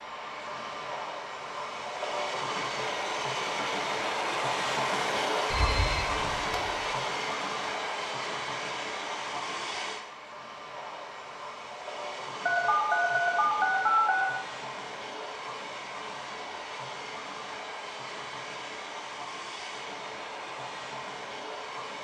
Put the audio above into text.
(no speech)